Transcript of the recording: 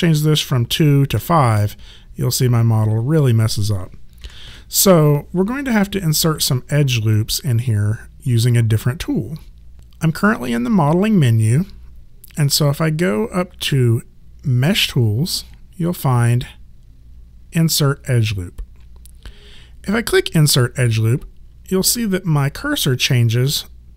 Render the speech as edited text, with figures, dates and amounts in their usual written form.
change this from 2 to 5, you'll see my model really messes up. So we're going to have to insert some edge loops in here using a different tool. I'm currently in the modeling menu, and so if I go up to Mesh Tools, you'll find Insert Edge Loop. If I click Insert Edge Loop, you'll see that my cursor changes